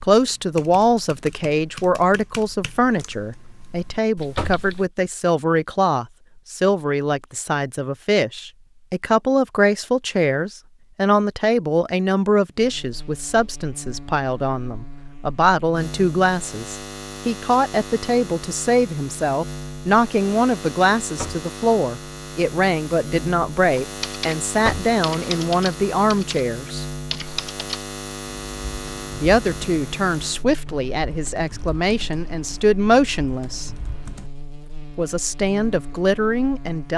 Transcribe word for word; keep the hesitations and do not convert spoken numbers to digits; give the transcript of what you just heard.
Close to the walls of the cage were articles of furniture, a table covered with a silvery cloth, silvery like the sides of a fish, a couple of graceful chairs, and on the table a number of dishes with substances piled on them, a bottle and two glasses. He caught at the table to save himself, knocking one of the glasses to the floor. It rang but did not break, and sat down in one of the armchairs. The other two turned swiftly at his exclamation and stood motionless. Was a stand of glittering and